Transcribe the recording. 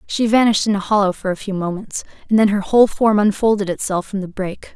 She vanished in a hollow for a few moments, and then her whole form unfolded itself from the break.